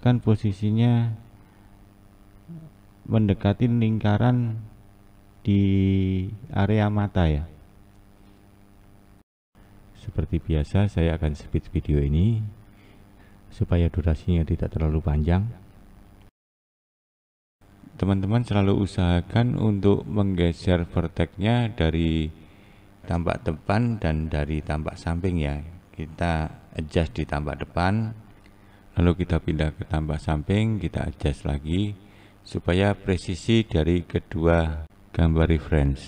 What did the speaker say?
kan posisinya mendekati lingkaran di area mata ya. Seperti biasa saya akan speed video ini supaya durasinya tidak terlalu panjang. Teman-teman selalu usahakan untuk menggeser verteknya dari tampak depan dan dari tampak samping ya. Kita adjust di tampak depan, lalu kita pindah ke tampak samping, kita adjust lagi supaya presisi dari kedua gambar reference.